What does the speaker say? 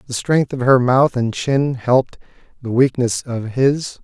The strength of her mouth and chin helped the weakness of his.